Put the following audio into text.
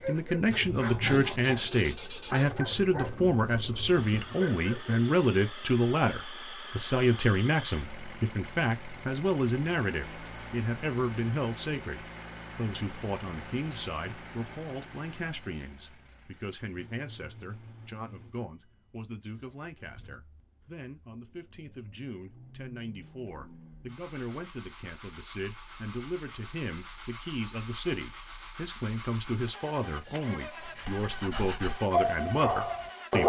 In the connection of the church and state, I have considered the former as subservient only and relative to the latter, a salutary maxim, if in fact, as well as in narrative, it had ever been held sacred. Those who fought on the king's side were called Lancastrians, because Henry's ancestor, John of Gaunt, was the Duke of Lancaster. Then, on the 15th of June, 1094, the governor went to the camp of the Cid and delivered to him the keys of the city. His claim comes to his father only, yours through both your father and mother.